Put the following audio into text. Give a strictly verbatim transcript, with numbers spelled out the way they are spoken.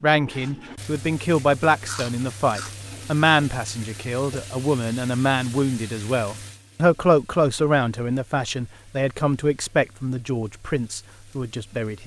Rankin, who had been killed by Blackstone in the fight. A man passenger killed, a woman and a man wounded as well. Her cloak close around her in the fashion they had come to expect from the George Prince, who had just buried him.